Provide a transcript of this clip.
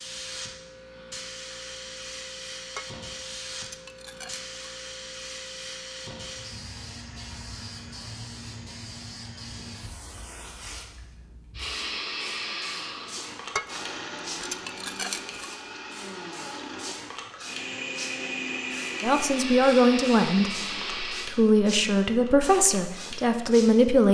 Well, since we are going to land, Cooley assured the professor, deftly manipulating